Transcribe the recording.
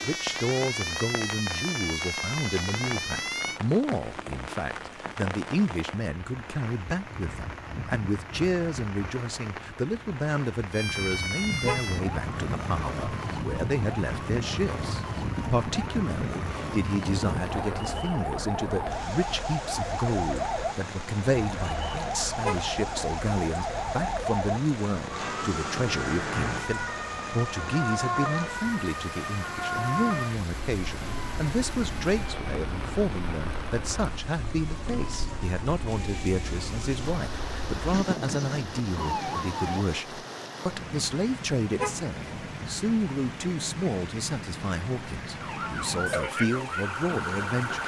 Rich stores of gold and jewels were found in the mule pack, more, in fact, than the English men could carry back with them, and with cheers and rejoicing, the little band of adventurers made their way back to the harbour, where they had left their ships. Particularly did he desire to get his fingers into the rich heaps of gold that were conveyed by great-sized ships or galleons back from the New World to the treasury of King Philip. Portuguese had been unfriendly to the English on more than one occasion, and this was Drake's way of informing them that such had been the case. He had not wanted Beatrice as his wife, but rather as an ideal that he could worship. But the slave trade itself soon grew too small to satisfy Hawkins, who sought a field for broader adventure.